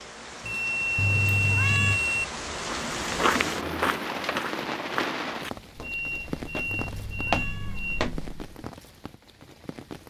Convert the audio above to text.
(no speech)